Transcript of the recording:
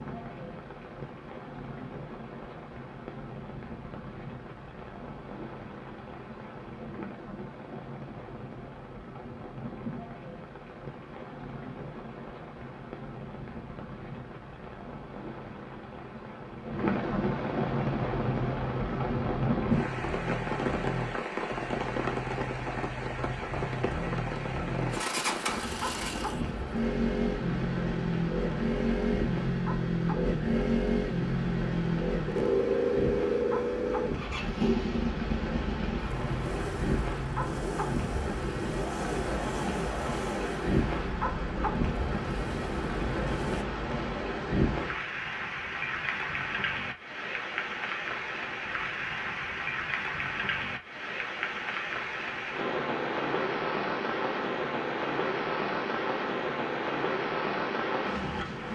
(no speech)